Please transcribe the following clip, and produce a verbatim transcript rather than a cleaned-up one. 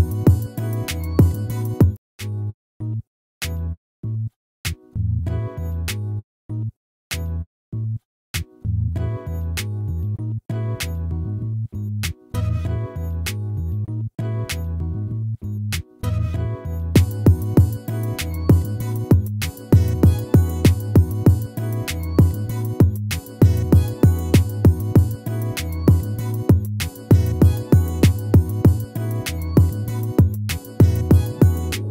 (no speech)